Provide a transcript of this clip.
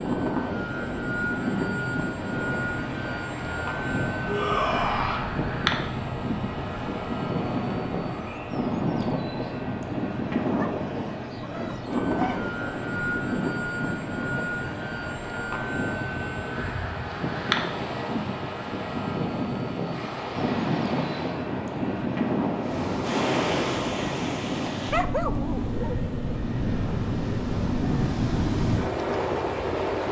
(no speech)